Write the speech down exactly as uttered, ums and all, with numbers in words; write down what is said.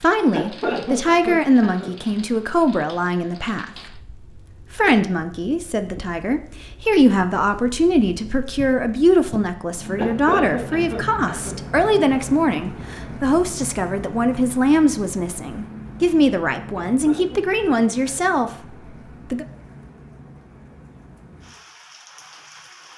Finally, the tiger and the monkey came to a cobra lying in the path. "Friend monkey," said the tiger, "here you have the opportunity to procure a beautiful necklace for your daughter, free of cost." Early the next morning, the host discovered that one of his lambs was missing. "Give me the ripe ones and keep the green ones yourself." The